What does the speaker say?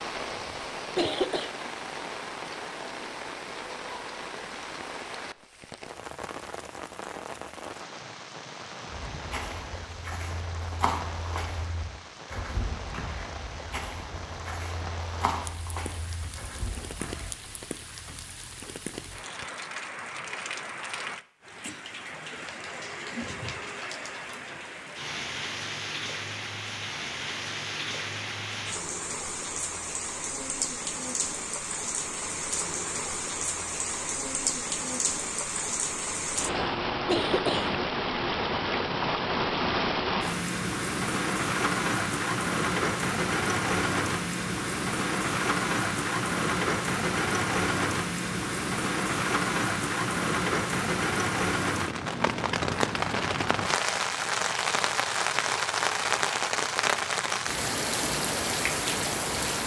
(no speech)